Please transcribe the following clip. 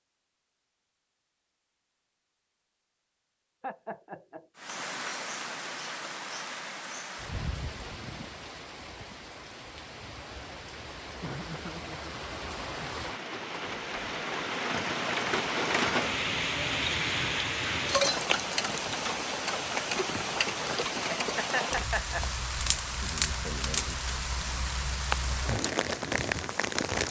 (no speech)